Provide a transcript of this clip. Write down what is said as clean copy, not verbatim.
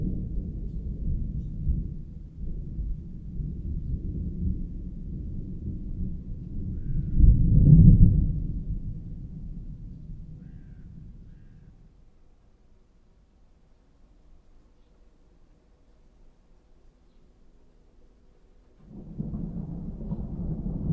(no speech)